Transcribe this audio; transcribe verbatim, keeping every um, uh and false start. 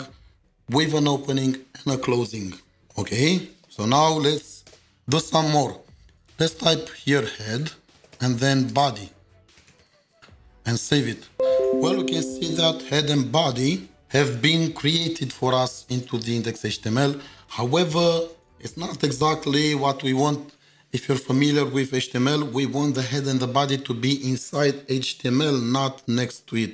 with an opening and a closing. Okay, so now let's do some more. Let's type here head and then body and save it. Well, you can see that head and body have been created for us into the index H T M L. However, it's not exactly what we want. If you're familiar with H T M L, we want the head and the body to be inside H T M L, not next to it.